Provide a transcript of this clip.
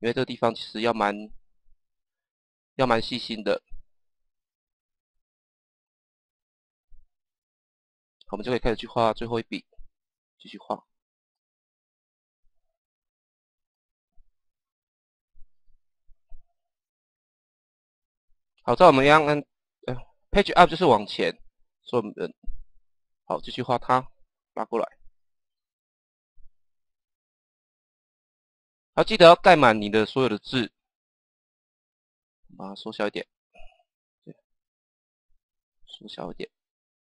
因为这个地方其实要蛮细心的。我们就可以开始去画最后一笔，继续画。好，在我们一样按page up 就是往前，所以我们好继续画它，拉过来。好，记得要盖满你的所有的字，把它缩小一点，对，缩小一点。